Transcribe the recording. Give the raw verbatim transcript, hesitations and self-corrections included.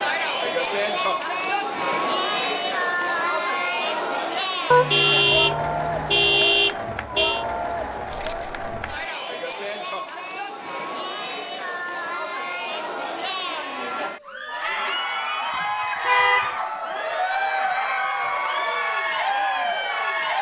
(no speech)